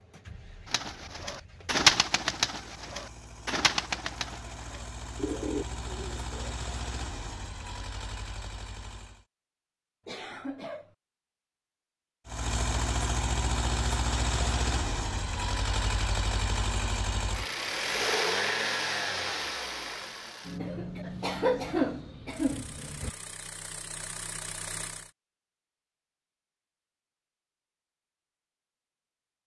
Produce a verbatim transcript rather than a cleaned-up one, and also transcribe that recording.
(no speech)